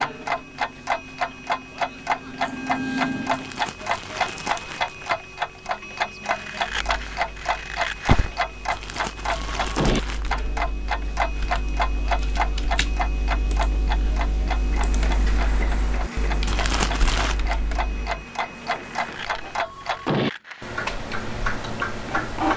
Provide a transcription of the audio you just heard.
(no speech)